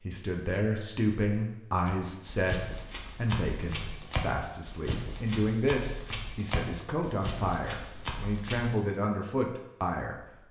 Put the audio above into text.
He stood there, stooping, eyes set and vacant, fast asleep. In doing this, he set his coat on fire. He trampled it underfoot, ire.